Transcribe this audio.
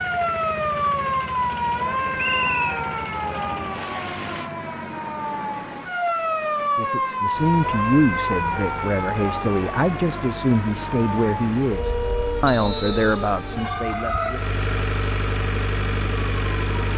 If it's the same to you, said Vic rather hastily, I'd just as soon he stayed where he is. Miles or thereabouts since they left.